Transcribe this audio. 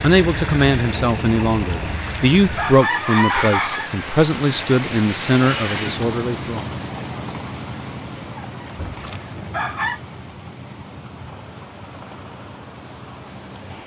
Unable to command himself any longer, the youth broke from the place and presently stood in the center of a disorderly throng.